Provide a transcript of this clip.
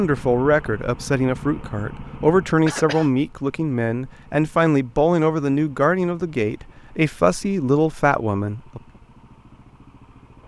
wonderful record upsetting a fruit cart, overturning several meek-looking men, and finally bowling over the new guardian of the gate, a fussy little fat woman.